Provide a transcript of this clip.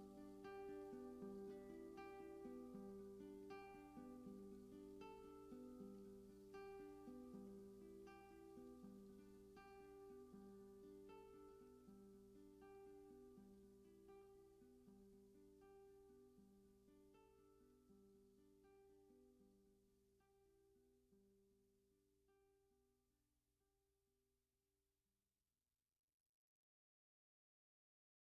(no speech)